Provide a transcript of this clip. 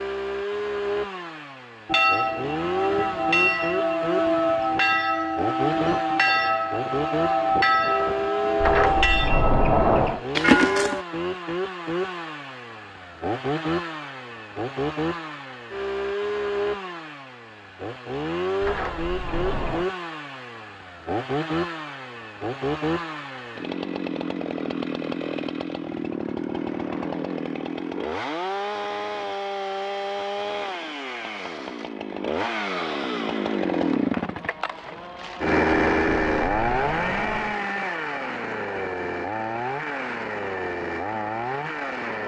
(no speech)